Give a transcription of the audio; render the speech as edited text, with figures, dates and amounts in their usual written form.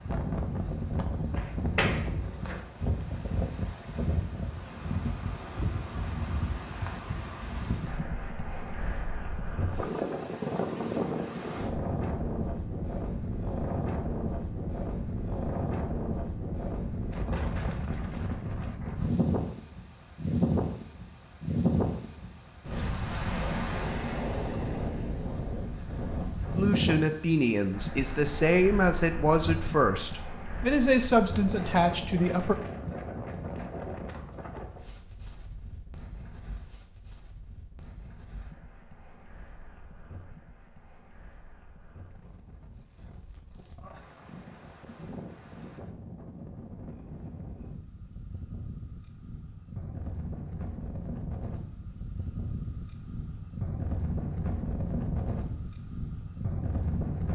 Solution, Athenians, is the same as it was at first. It is a substance attached to the upper